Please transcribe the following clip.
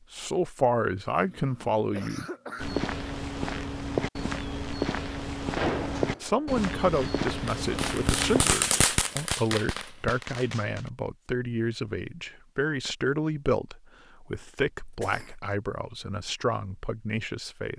So far as I can follow you. Someone cut out this message with a scissors. Alert, dark-eyed man about 30 years of age, very sturdily built, with thick black eyebrows and a strong, pugnacious face.